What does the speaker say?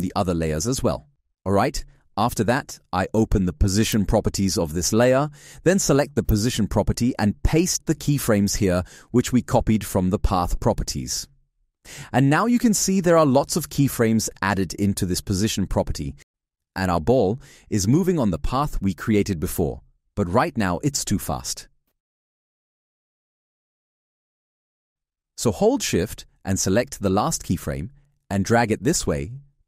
the other layers as well. Alright, after that, I open the position properties of this layer, then select the position property and paste the keyframes here, which we copied from the path properties. And now you can see there are lots of keyframes added into this position property, and our ball is moving on the path we created before, but right now it's too fast. So hold Shift and select the last keyframe and drag it this way